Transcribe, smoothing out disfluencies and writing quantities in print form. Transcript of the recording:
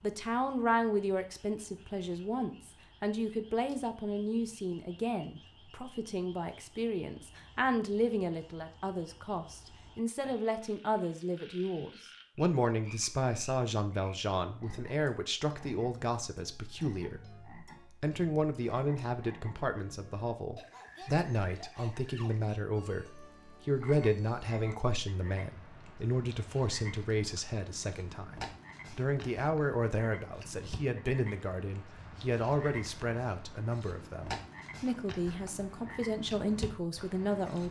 The town rang with your expensive pleasures once, and you could blaze up on a new scene again, profiting by experience and living a little at others' cost, instead of letting others live at yours. One morning the spy saw Jean Valjean with an air which struck the old gossip as peculiar, entering one of the uninhabited compartments of the hovel. That night, on thinking the matter over, he regretted not having questioned the man, in order to force him to raise his head a second time. During the hour or thereabouts that he had been in the garden, he had already spread out a number of them. Nickleby has some confidential intercourse with another old